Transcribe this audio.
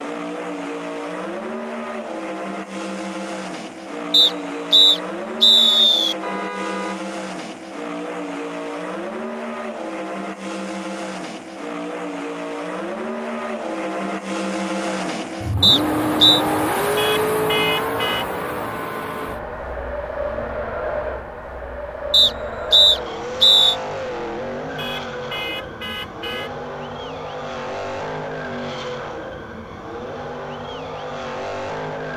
(no speech)